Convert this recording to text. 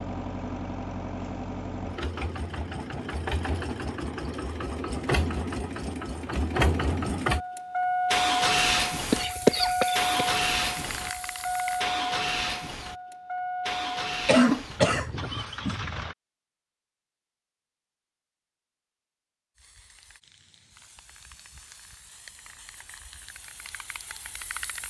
(no speech)